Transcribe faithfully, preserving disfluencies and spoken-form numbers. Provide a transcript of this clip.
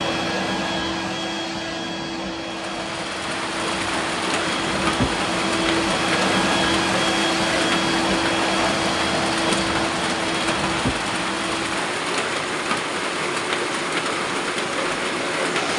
(no speech)